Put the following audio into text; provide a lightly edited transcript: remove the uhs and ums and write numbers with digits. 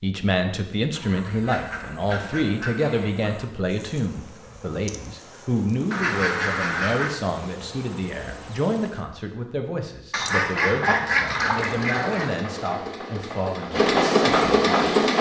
Each man took the instrument he liked, and all three together began to play a tune. The ladies, who knew the words of a merry song that suited the air, joined the concert with their voices, but the words of the song made them now and then stop and fall into